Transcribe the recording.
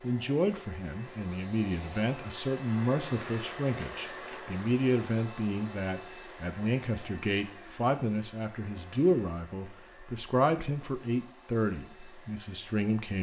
enjoyed for him in the immediate event a certain merciful shrinkage. The immediate event being that at Lancaster Gate, 5 minutes after his due arrival, prescribed him for 8:30, Mrs. Stringham came